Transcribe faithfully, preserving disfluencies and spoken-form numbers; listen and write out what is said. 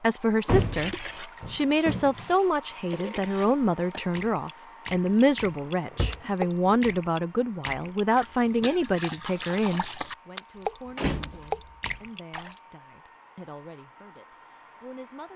As for her sister, she made herself so much hated that her own mother turned her off, and the miserable wretch, having wandered about a good while without finding anybody to take her in, went to a corner of the wood and there died. He had already heard it. When his mother